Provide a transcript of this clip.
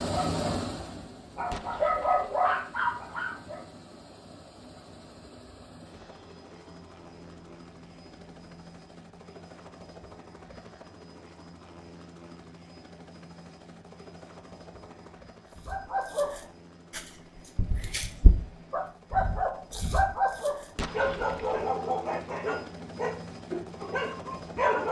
(no speech)